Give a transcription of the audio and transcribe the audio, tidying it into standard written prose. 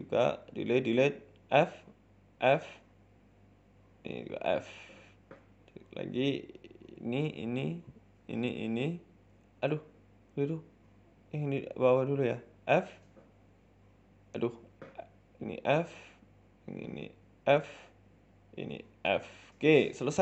juga delete F ini juga F lagi ini aduh dulu ini bawah dulu ya F aduh ini F ini F ini F. Oke, selesai.